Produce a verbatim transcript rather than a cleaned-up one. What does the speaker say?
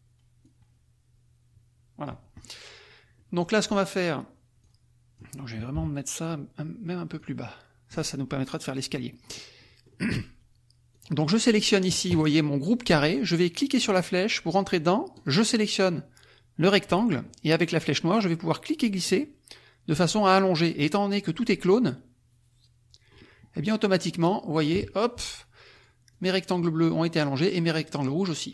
Voilà. Donc là, ce qu'on va faire, donc je vais vraiment mettre ça même un peu plus bas. Ça, ça nous permettra de faire l'escalier. Donc je sélectionne ici, vous voyez, mon groupe carré, je vais cliquer sur la flèche pour rentrer dedans, je sélectionne le rectangle, et avec la flèche noire, je vais pouvoir cliquer et glisser de façon à allonger. Et étant donné que tout est clone, eh bien automatiquement, vous voyez, hop, mes rectangles bleus ont été allongés et mes rectangles rouges aussi.